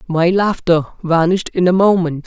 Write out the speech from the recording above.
My laughter vanished in a moment.